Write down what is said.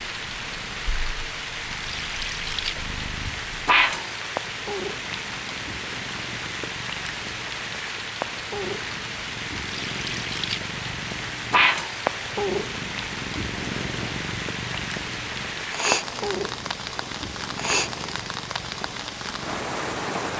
(no speech)